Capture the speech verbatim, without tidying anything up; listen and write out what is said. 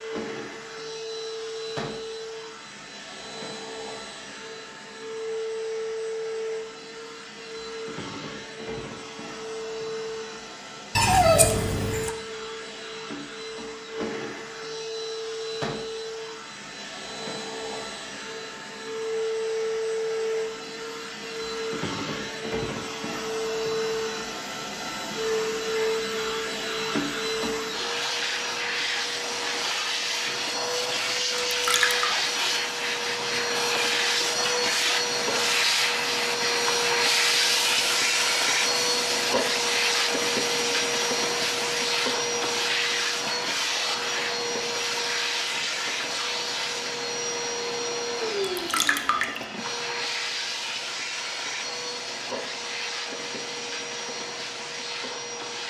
(no speech)